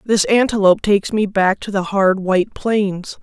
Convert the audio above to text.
This antelope takes me back to the hard white plains.